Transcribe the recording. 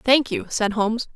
"Thank you," said Holmes.